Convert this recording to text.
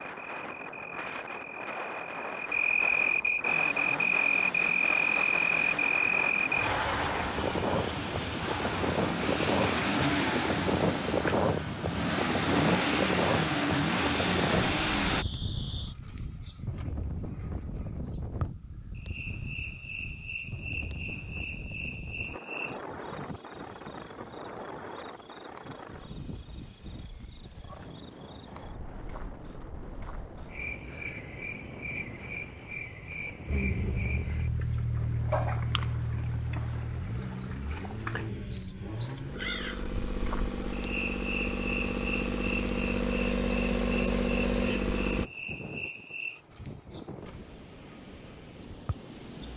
(no speech)